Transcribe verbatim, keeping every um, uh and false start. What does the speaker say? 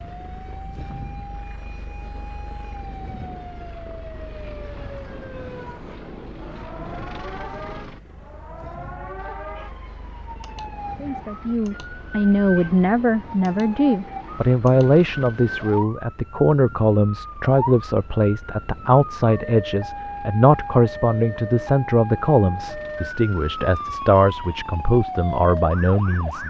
Things that you, I know, would never, never do. But in violation of this rule, at the corner columns, triglyphs are placed at the outside edges and not corresponding to the center of the columns, distinguished as the stars which compose them are by no means